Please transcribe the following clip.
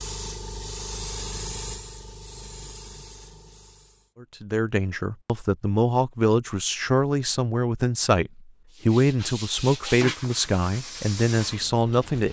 To their danger, that the Mohawk village was surely somewhere within sight. He waited until the smoke faded from the sky, and then as he saw nothing to